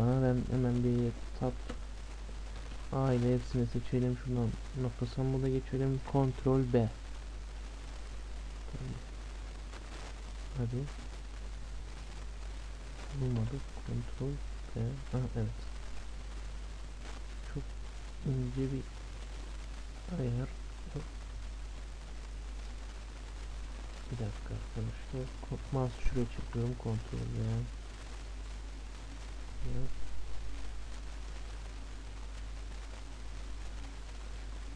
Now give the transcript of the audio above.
Ben hemen bir tab A ile hepsini seçelim. Şuradan nokta sembol'a geçelim. Ctrl B. Hadi. Bulmadık. Ctrl B. Evet. Çok ince bir ayar. Bir dakika arkadaşlar. Mouse şuraya çekiyorum. Ctrl B. Evet.